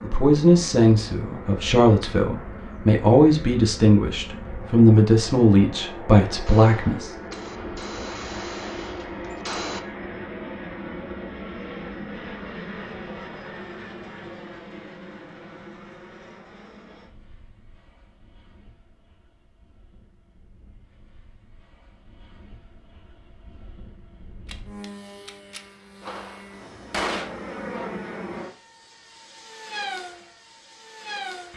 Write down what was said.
The poisonous Sangsu of Charlottesville may always be distinguished from the medicinal leech by its blackness.